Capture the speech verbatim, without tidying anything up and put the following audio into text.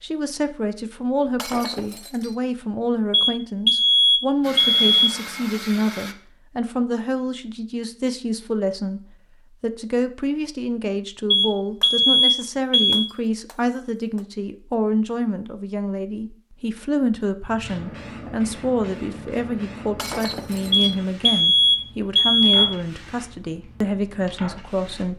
She was separated from all her party and away from all her acquaintance. One mortification succeeded another, and from the whole she deduced this useful lesson, that to go previously engaged to a ball does not necessarily increase either the dignity or enjoyment of a young lady. He flew into a passion, and swore that if ever he caught sight of me near him again, he would hand me over into custody. The heavy curtains across and